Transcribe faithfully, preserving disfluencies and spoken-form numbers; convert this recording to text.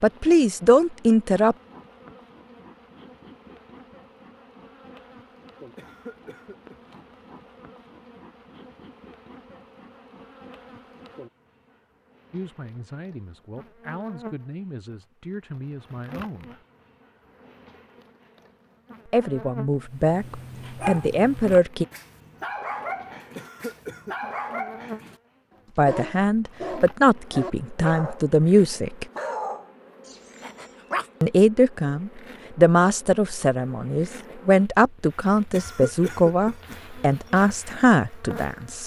But please don't interrupt. Excuse my anxiety, Miss Gwilt. Alan's good name is as dear to me as my own. Everyone moved back, and the Emperor kicked by the hand, but not keeping time to the music. An aide-de-camp, the master of ceremonies, went up to Countess Bezúková and asked her to dance.